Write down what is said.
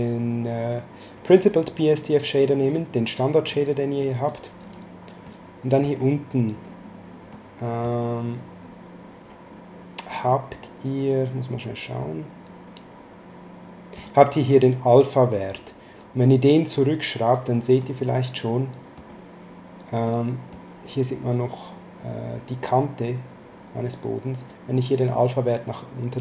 den Principled BSDF Shader nehmen, den Standard Shader, den ihr hier habt. Und dann hier unten habt ihr, muss man schnell schauen, habt ihr hier den Alpha-Wert. Und wenn ihr den zurückschraubt, dann seht ihr vielleicht schon, hier sieht man noch die Kante eines Bodens. Wenn ich hier den Alpha-Wert nach unten